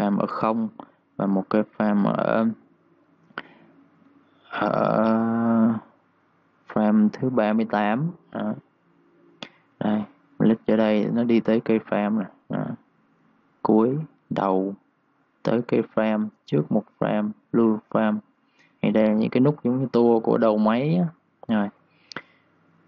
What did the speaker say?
farm ở 0 và một cái farm ở frame thứ 38. Đây, click ở đây nó đi tới cây frame này, cuối đầu tới cây frame, trước một frame, lưu frame. Thì đây là những cái nút giống như tua của đầu máy á. Rồi